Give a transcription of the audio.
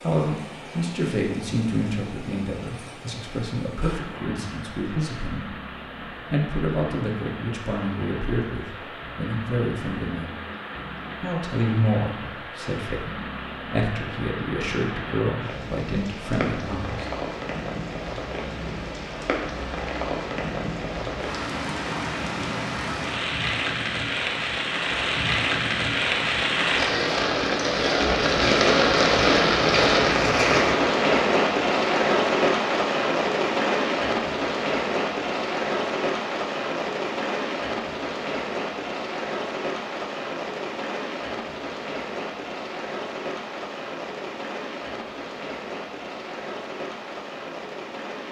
Mr. Fay would seem to interpret the endeavor as expressing a perfect coincidence with his opinion, and put about the liquor which Barney reappeared with in a very friendly manner. "I'll tell you more," said Fay, after he had reassured the girl by dint of friendly promise.